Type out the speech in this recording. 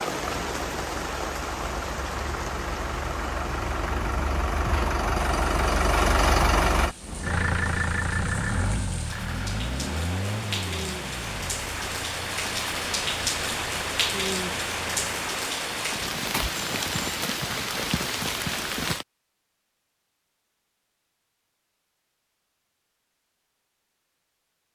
(no speech)